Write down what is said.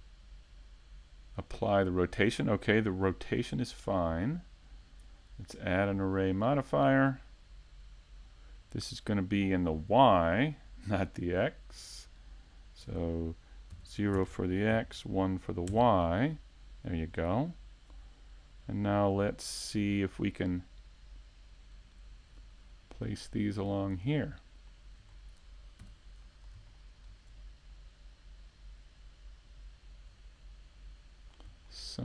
apply the rotation. Okay, the rotation is fine. Let's add an array modifier. This is going to be in the Y, not the X. So 0 for the X, 1 for the Y. There you go. And now let's see if we can place these along here.